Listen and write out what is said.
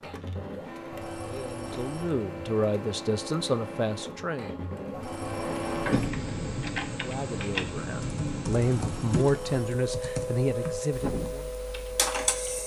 Till noon to ride this distance on a fast train. Wagon wheel ran, lame with more tenderness than he had exhibited before.